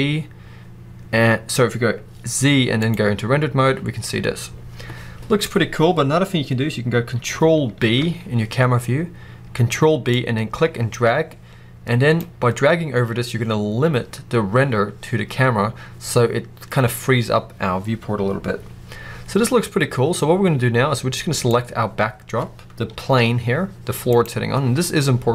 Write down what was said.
and so if we go Z and then go into rendered mode, we can see this. Looks pretty cool, but another thing you can do is you can go Control B in your camera view, Control B and then click and drag, and then by dragging over this, you're going to limit the render to the camera, so it kind of frees up our viewport a little bit. So this looks pretty cool. So what we're going to do now is we're just going to select our backdrop, the plane here, the floor it's sitting on, and this is important.